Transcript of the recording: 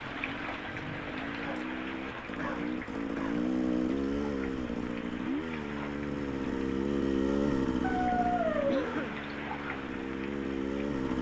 (no speech)